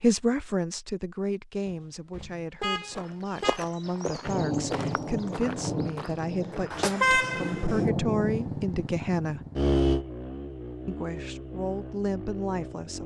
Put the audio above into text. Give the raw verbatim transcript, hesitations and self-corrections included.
His reference to the great games of which I had heard so much while among the Tharks convinced me that I had but jumped from purgatory into Gehenna. Anguish rolled limp and lifeless